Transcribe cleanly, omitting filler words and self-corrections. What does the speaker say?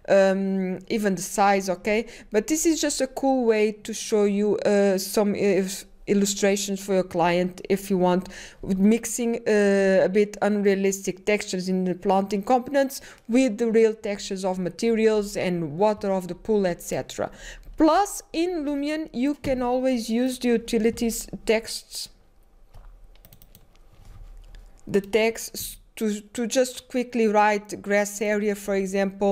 even the size, okay? But this is just a cool way to show you some illustrations for your client if you want, with mixing a bit unrealistic textures in the planting components with the real textures of materials and water of the pool, etc. Plus, in Lumion you can always use the utilities texts, the text to just quickly write grass area, for example,